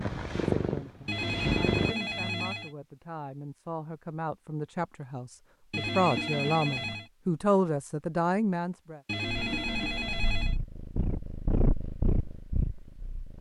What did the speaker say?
Marco at the time and saw her come out from the chapter house with Fra Girolamo, who told us that the dying man's breath